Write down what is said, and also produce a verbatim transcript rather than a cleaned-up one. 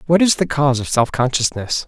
What is the cause of self-consciousness?